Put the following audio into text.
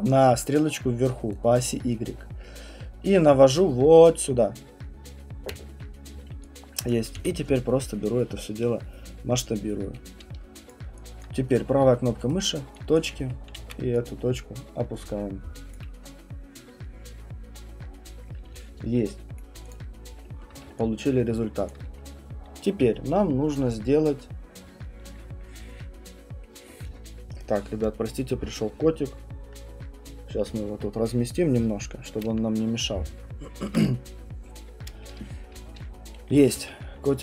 на стрелочку вверху по оси Y. И навожу вот сюда. Есть. И теперь просто беру это все дело, масштабирую. Теперь правая кнопка мыши, точки. И эту точку опускаем. Есть. Получили результат. Теперь нам нужно сделать... Так, ребят, простите, пришел котик. Сейчас мы его тут разместим немножко, чтобы он нам не мешал. Есть.